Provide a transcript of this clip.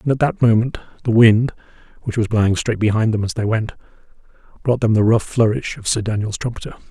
And at that moment, the wind, which was blowing straight behind them as they went, brought them the rough flourish of Sir Daniel's trumpeter.